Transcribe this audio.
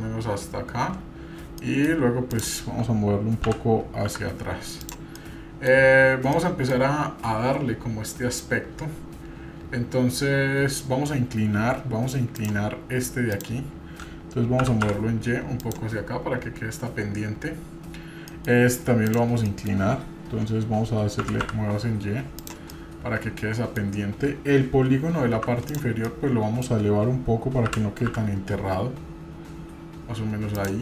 Vamos hasta acá. Y luego pues vamos a moverlo un poco hacia atrás. Vamos a empezar a darle como este aspecto. Entonces vamos a inclinar este de aquí. Entonces vamos a moverlo en Y un poco hacia acá para que quede esta pendiente. Este también lo vamos a inclinar. Entonces vamos a hacerle muevas en Y para que quede esa pendiente. El polígono de la parte inferior pues lo vamos a elevar un poco para que no quede tan enterrado. Más o menos ahí.